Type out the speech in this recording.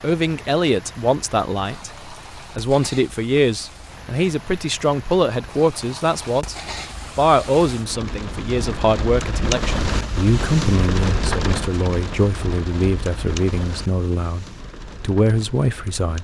Irving Elliott wants that light, has wanted it for years, and he's a pretty strong pull at headquarters, that's what. Barr owes him something for years of hard work at election. "You accompany me," said Mr. Lorry, joyfully relieved after reading this note aloud, "to where his wife resides."